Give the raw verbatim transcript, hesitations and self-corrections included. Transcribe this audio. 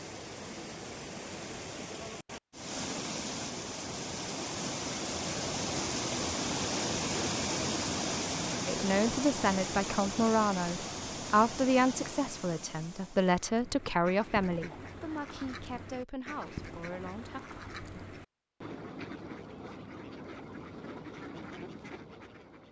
Known to the Senate by Count Morano, after the unsuccessful attempt of the latter to carry off Emily. The Marquis kept open house for a long time.